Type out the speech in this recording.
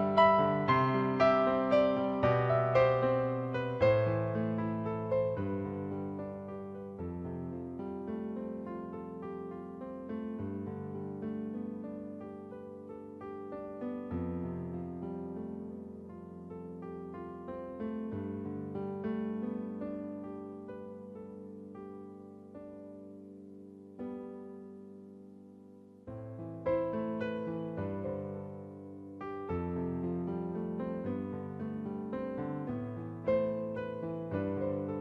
(no speech)